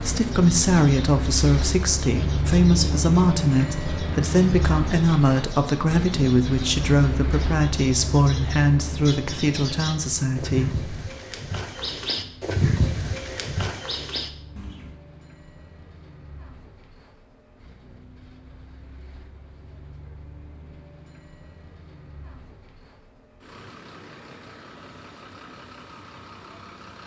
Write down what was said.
District Commissariat officer of 60, famous as a martinet, had then become enamoured of the gravity with which she drove the proprieties 4 in hand through the Cathedral Town Society.